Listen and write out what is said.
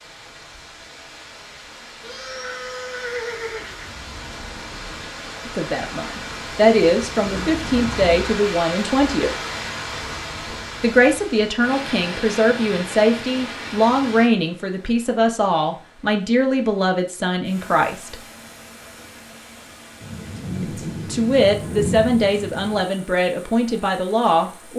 of that month, that is, from the 15th day to the 21st. The grace of the Eternal King preserve you in safety, long reigning for the peace of us all, my dearly beloved Son in Christ. To wit, the 7 days of unleavened bread appointed by the law,